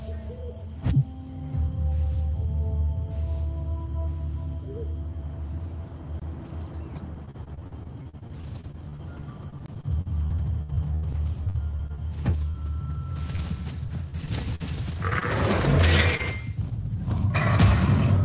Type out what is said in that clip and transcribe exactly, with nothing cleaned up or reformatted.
(no speech)